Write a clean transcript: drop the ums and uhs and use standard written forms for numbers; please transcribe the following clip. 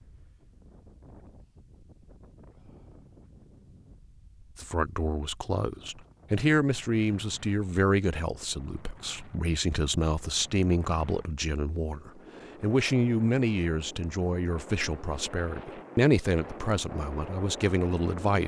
The front door was closed. And here Mr. Eames was to your very good health, said Lupex, raising to his mouth a steaming goblet of gin and water, and wishing you many years to enjoy your official prosperity. In anything at the present moment, I was giving a little advice